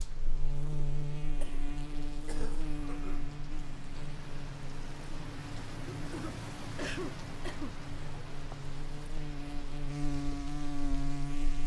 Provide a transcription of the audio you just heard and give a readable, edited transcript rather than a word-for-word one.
(no speech)